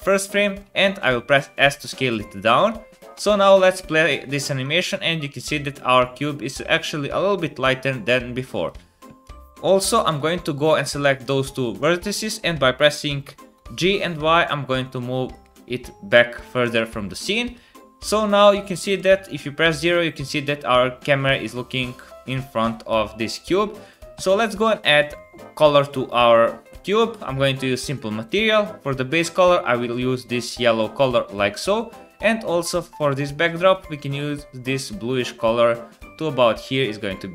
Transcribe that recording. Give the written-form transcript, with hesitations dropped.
first frame, and I will press S to scale it down. So now let's play this animation, and you can see that our cube is actually a little bit lighter than before. Also, I'm going to go and select those two vertices, and by pressing G and Y, I'm going to move it back further from the scene. So now you can see that if you press 0, you can see that our camera is looking in front of this cube. So let's go and add color to our cube. I'm going to use simple material. For the base color, I will use this yellow color like so. And also for this backdrop, we can use this bluish color to about here is going to